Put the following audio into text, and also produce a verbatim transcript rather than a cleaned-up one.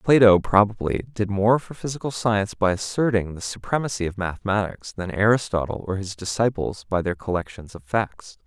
Plato probably did more for physical science by asserting the supremacy of mathematics than Aristotle or his disciples by their collections of facts.